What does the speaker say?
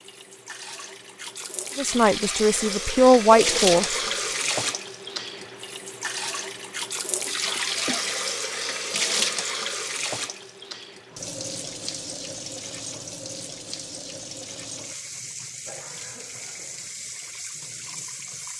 This knight was to receive a pure white horse.